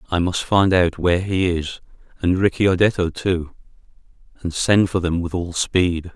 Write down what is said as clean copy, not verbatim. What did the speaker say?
I must find out where he is, and Ricciardetto too, and send for them with all speed.